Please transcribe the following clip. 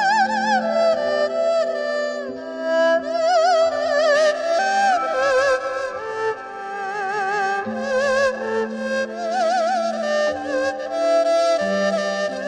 (no speech)